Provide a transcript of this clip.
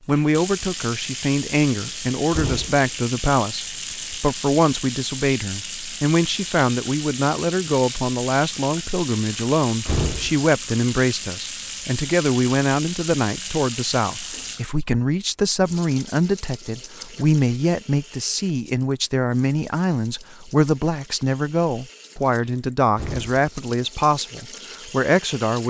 When we overtook her, she feigned anger and ordered us back to the palace, but for once we disobeyed her, and when she found that we would not let her go upon the last long pilgrimage alone, she wept and embraced us, and together we went out into the night toward the south. If we can reach the submarine undetected, we may yet make the sea in which there are many islands where the blacks never go. Wired into dock as rapidly as possible, where Exodar